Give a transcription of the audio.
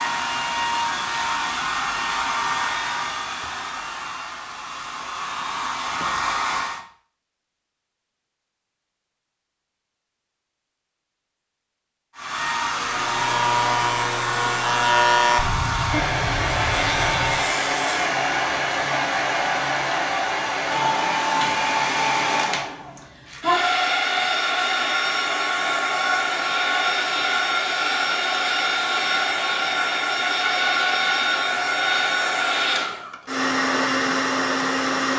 (no speech)